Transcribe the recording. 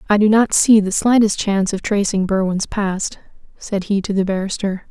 "I do not see the slightest chance of tracing Berwin's past," said he to the barrister.